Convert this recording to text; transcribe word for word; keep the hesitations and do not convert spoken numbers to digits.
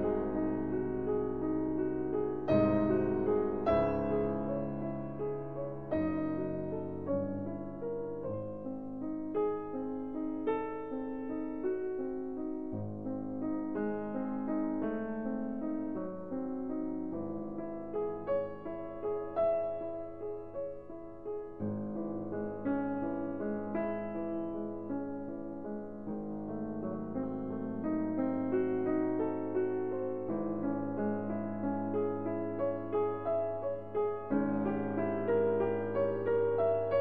(no speech)